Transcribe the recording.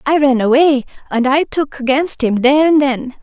I ran away, and I took against him there and then.